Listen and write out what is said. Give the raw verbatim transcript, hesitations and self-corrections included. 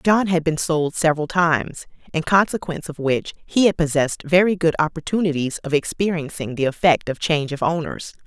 John had been sold several times, in consequence of which he had possessed very good opportunities of experiencing the effect of change of owners.